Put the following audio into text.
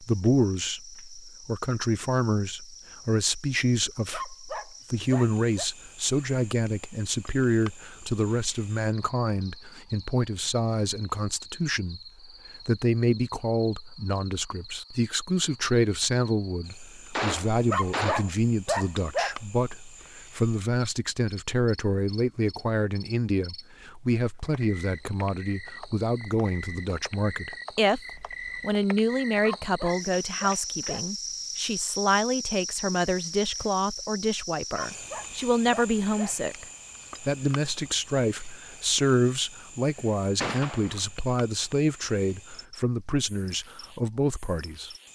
The Boers, or country farmers, are a species of the human race so gigantic and superior to the rest of mankind in point of size and constitution that they may be called nondescripts. The exclusive trade of sandalwood was valuable and convenient to the Dutch, but from the vast extent of territory lately acquired in India, we have plenty of that commodity without going to the Dutch market. If, when a newly married couple go to housekeeping, she slyly takes her mother's dishcloth or dish wiper, she will never be homesick. That domestic strife serves likewise amply to supply the slave trade from the prisoners of both parties.